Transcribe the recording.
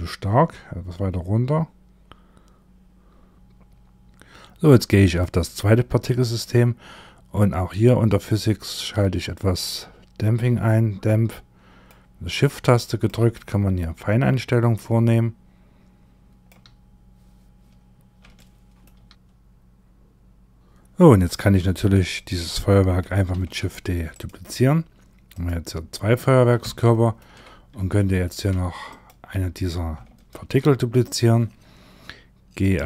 stark. Etwas weiter runter. So, jetzt gehe ich auf das zweite Partikelsystem und auch hier unter Physics schalte ich etwas Damping ein. Damp. Shift-Taste gedrückt, kann man hier Feineinstellungen vornehmen. So, und jetzt kann ich natürlich dieses Feuerwerk einfach mit Shift-D duplizieren. Haben wir jetzt hier 2 Feuerwerkskörper und könnte jetzt hier noch eine dieser Partikel duplizieren. Gehe